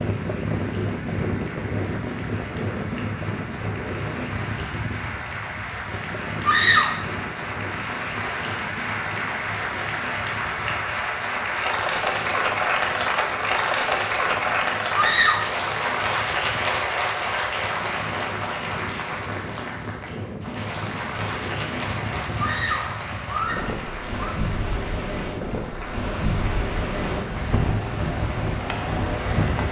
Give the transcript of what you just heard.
(no speech)